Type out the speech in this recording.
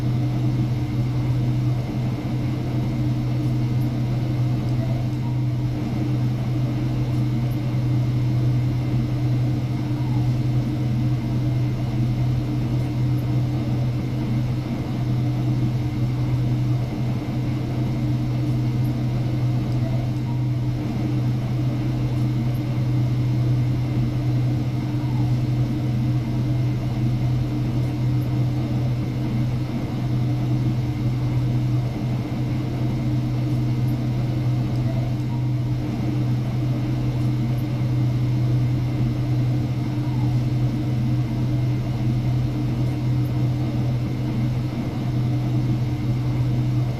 (no speech)